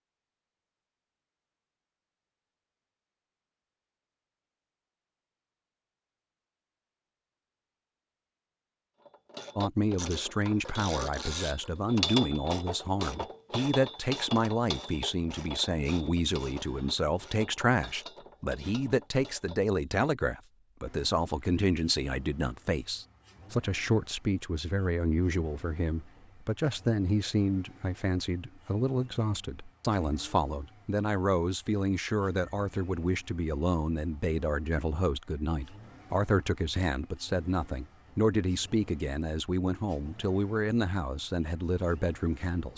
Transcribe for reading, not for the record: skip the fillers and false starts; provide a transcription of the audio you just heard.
Taught me of the strange power I possessed of undoing all this harm. He that takes my life, he seemed to be saying wheezily to himself, takes trash. But he that takes the Daily Telegraph. But this awful contingency I did not face. Such a short speech was very unusual for him, but just then he seemed, I fancied, a little exhausted. Silence followed. Then I rose, feeling sure that Arthur would wish to be alone, and bade our gentle host good night. Arthur took his hand, but said nothing, nor did he speak again as we went home, till we were in the house and had lit our bedroom candles.